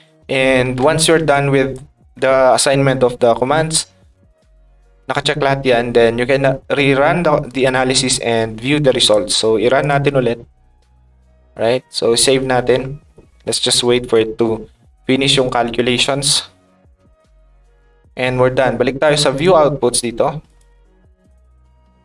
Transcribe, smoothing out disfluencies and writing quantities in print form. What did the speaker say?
And once you're done with the assignment of the commands, naka-check lahat yan, then you can rerun the analysis and view the results. So, i-run natin ulit. Right? So, save natin. Let's just wait for it to finish yung calculations. And we're done. Balik tayo sa view outputs dito.